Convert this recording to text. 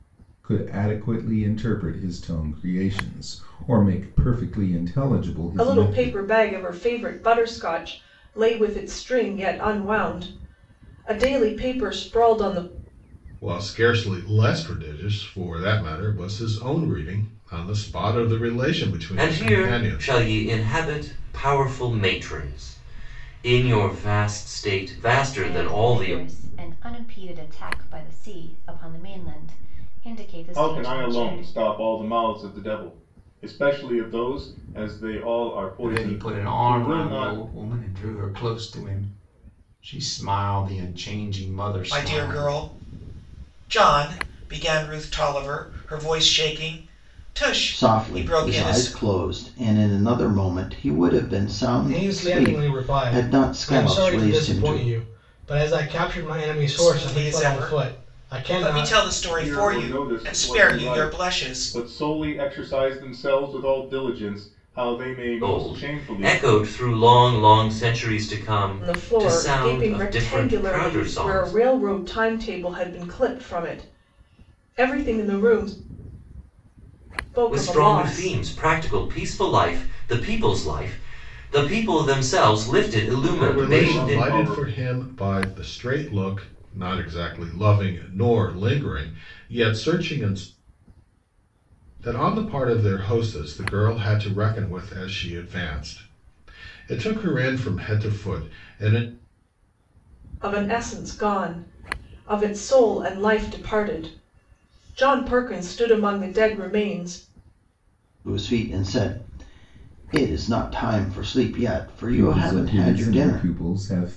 could adequately interpret his tone creations, or make perfectly intelligible his A little paper bag of her favorite butterscotch lay with its string yet unwound. A daily paper sprawled on the... While scarcely less prodigious, for that matter, was his own reading on the spot of the relation between his companions. And here shall ye inhabit, powerful matrons, in your vast state, vaster than all the... An unimpeded attack by the sea upon the mainland indicate the How can I alone stop all the mouths of the devil, especially of those, as they all are poisoned? Then he put an arm around the old woman and drew her close to him. She smiled the unchanging mother smile. My dear girl. John, began Ruth Tolliver, her voice shaking. Tush! Softly, his eyes closed, and in another moment he would have been soundly asleep replied, had not Scouts raised him to you. But as I captured my enemy's horse on foot, I cannot... Let me tell the story for you, and spare you your blushes. But solely exercise themselves with all diligence, how they may most shamefully... Echoed through long, long centuries to come, the floor, to sound of different prouder songs. Where a railroad timetable had been clipped from it. Everything in the rooms spoke with stronger themes, practical, peaceful life, the people's life, the people themselves lifted, illumined, bathed, lighted for him by the straight look, not exactly loving nor lingering, yet searching, and that on the part of their hostess the girl had to reckon with as she advanced. It took her in from head to foot, and it... Of an essence gone, of its soul and life departed. John Perkins stood among the dead remains to his feet and said, "It is not time for sleep yet, for you haven't had your dinner." Pupils have